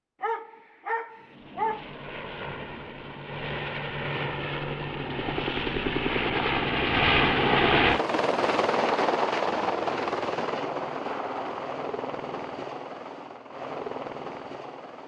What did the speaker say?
(no speech)